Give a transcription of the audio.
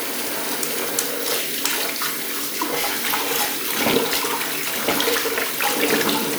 (no speech)